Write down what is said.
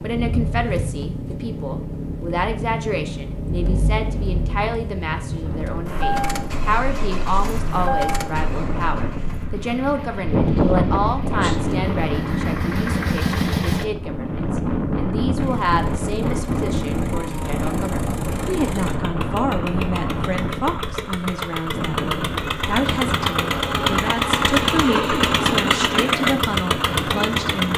But in a confederacy, the people, without exaggeration, may be said to be entirely the masters of their own fate, power being almost always the rival of power. The general government will at all times stand ready to check the usurpation of the state governments, and these will have the same disposition towards the general government. We had not gone far when we met friend Fox on his rounds that morning. Without hesitating, the rats took the loop, swam straight to the funnel, and plunged in